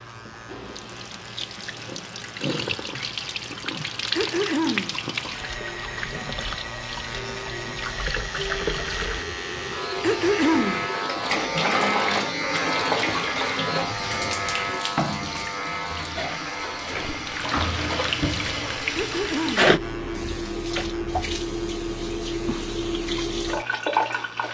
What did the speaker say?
(no speech)